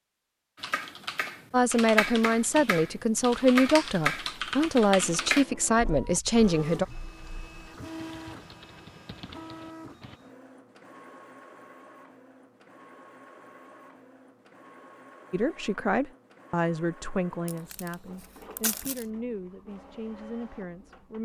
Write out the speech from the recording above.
Eliza made up her mind suddenly to consult her new doctor. Aunt Eliza's chief excitement is changing her doctor. Peter, she cried. Eyes were twinkling and snapping, and Peter knew that these changes in appearance were